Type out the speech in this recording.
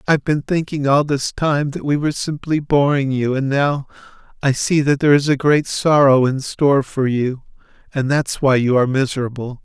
I've been thinking all this time that we were simply boring you, and now I see that there is a great sorrow in store for you, and that's why you are miserable.